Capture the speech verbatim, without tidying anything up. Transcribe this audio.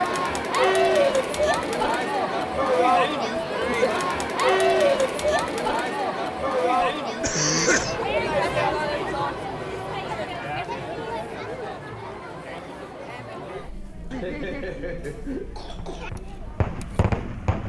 (no speech)